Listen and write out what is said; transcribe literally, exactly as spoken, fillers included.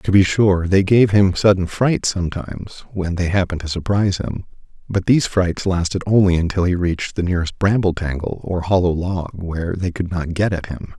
To be sure, they gave him sudden fright sometimes when they happened to surprise him, but these frights lasted only until he reached the nearest bramble tangle or hollow log where they could not get at him.